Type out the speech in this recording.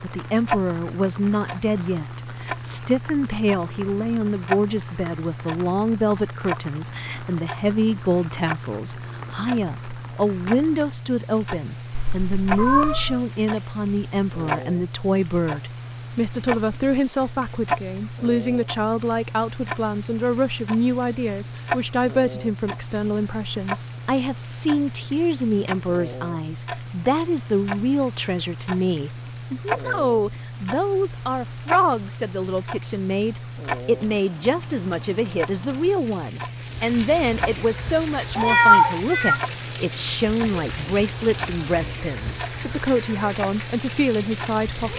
But the Emperor was not dead yet. Stiff and pale, he lay on the gorgeous bed with the long velvet curtains and the heavy gold tassels. High up, a window stood open, and the moon shone in upon the Emperor and the toy bird. Mr. Tulliver threw himself backward again, losing the childlike outward glance under a rush of new ideas which diverted him from external impressions. I have seen tears in the Emperor's eyes. That is the real treasure to me. No, those are frogs, said the little kitchen maid. It made just as much of a hit as the real one. And then it was so much more fun to look at. It shone like bracelets and breastpins. With the coat he had on, and to feel in his side pocket.